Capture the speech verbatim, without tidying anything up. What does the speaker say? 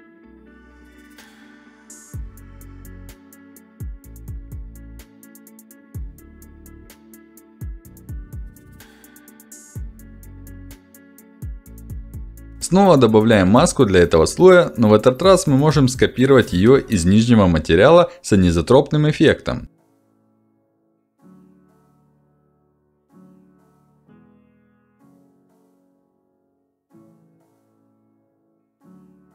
Снова добавляем маску для этого слоя, но в этот раз мы можем скопировать ее из нижнего материала с анизотропным эффектом.